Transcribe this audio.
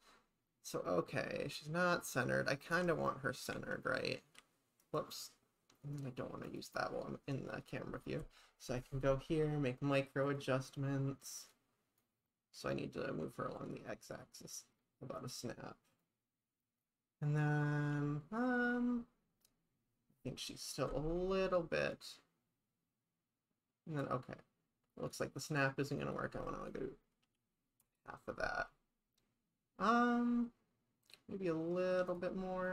So, okay, she's not centered. I kind of want her centered, right? Whoops. I don't want to use that one in the camera view. So I can go here, make micro adjustments. So I need to move her along the x-axis about a snap. And then, I think she's still a little bit. And then, okay. Looks like the snap isn't going to work. I want to do half of that. Maybe a little bit more.